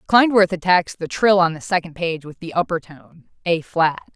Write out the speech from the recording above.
Klindworth attacks the trill on the second page with the upper tone, A flat.